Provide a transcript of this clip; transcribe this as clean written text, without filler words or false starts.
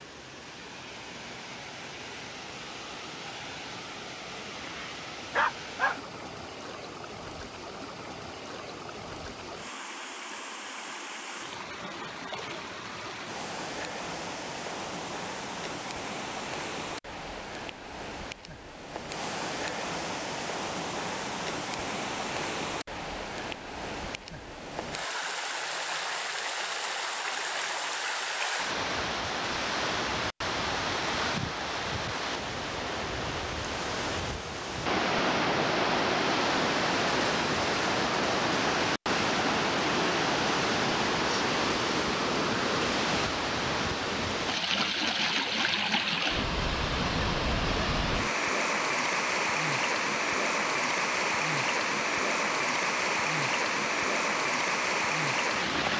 (no speech)